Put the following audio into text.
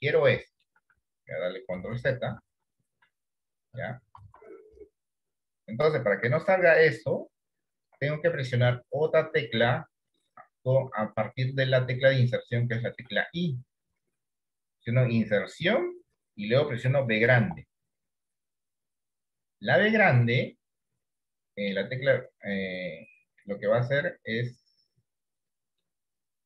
quiero esto. Voy a darle control Z. ¿Ya? Entonces, para que no salga eso, tengo que presionar otra tecla a partir de la tecla de inserción, que es la tecla I. Presiono inserción y luego presiono B grande. La B grande, la tecla, lo que va a hacer es